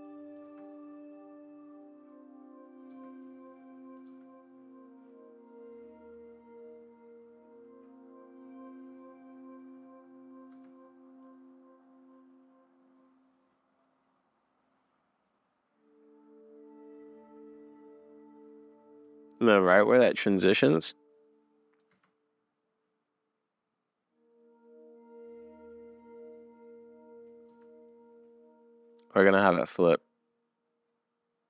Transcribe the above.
Am I right where that transitions? We're gonna have it flip.